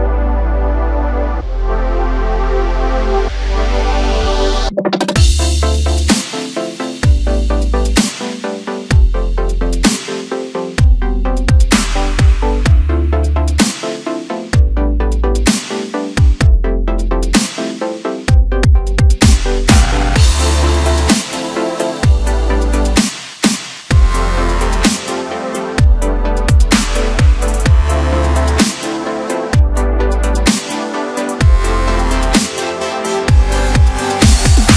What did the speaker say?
(no speech)